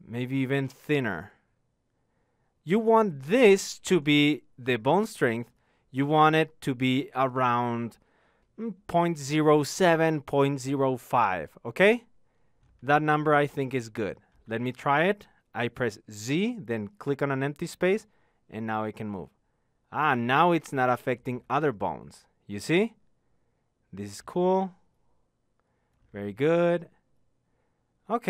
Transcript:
maybe even thinner. You want this to be the bone strength. You want it to be around 0.07, 0.05, okay? That number I think is good. Let me try it. I press Z, then click on an empty space, and now it can move. Ah, now it's not affecting other bones. You see? This is cool. Very good. Okay.